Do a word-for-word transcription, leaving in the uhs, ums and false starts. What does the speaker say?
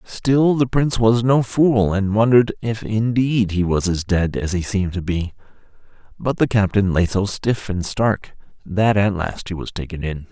Still, the prince was no fool, and wondered if indeed he was as dead as he seemed to be. But the captain lay so stiff and stark that at last he was taken in.